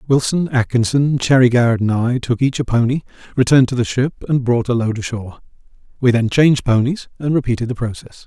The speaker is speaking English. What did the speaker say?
Wilson, Atkinson, Cherrygarde and I took each a pony, returned to the ship and brought a load ashore. We then changed ponies and repeated the process.